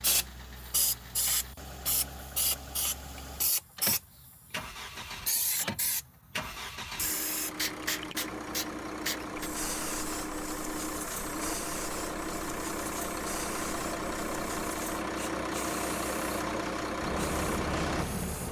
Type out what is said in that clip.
(no speech)